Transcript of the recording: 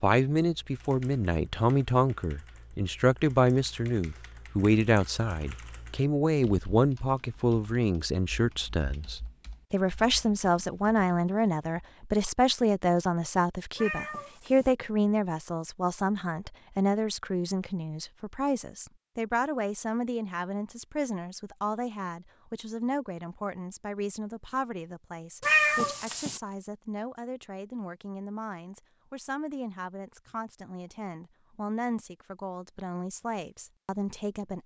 5 minutes before midnight, Tommy Tonker, instructed by Mr. Newt, who waited outside, came away with one pocketful of rings and shirt studs. They refreshed themselves at one island or another, but especially at those on the south of Cuba. Here they careen their vessels, while some hunt, and others cruise in canoes for prizes. They brought away some of the inhabitants as prisoners with all they had, which was of no great importance by reason of the poverty of the place, which exerciseth no other trade than working in the mines, where some of the inhabitants constantly attend, while none seek for gold, but only slaves. Saw them take up an